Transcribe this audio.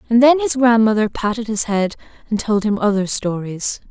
And then his grandmother patted his head and told him other stories.